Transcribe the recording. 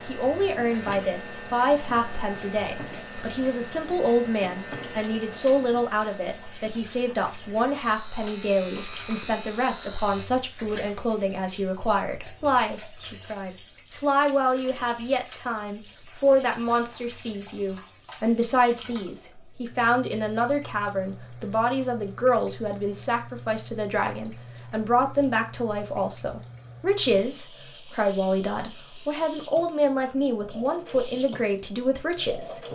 He only earned by this 5 halfpence a day, but he was a simple old man, and needed so little out of it that he saved up 1 halfpenny daily, and spent the rest upon such food and clothing as he required. "Fly," she cried, "fly while you have yet time, before that monster seize you." And besides these, he found in another cavern the bodies of the girls who had been sacrificed to the Dragon, and brought them back to life also. "Riches!" cried Wali Dad. "What has an old man like me with 1 foot in the grave to do with riches?"